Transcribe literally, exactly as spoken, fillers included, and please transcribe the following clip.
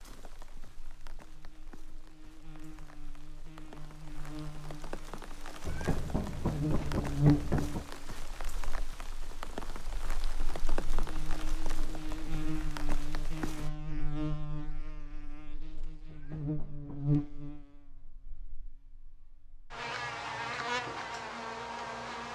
(no speech)